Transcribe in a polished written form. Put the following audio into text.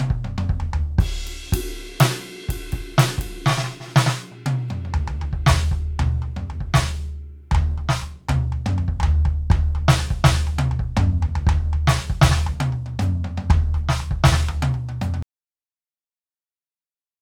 (no speech)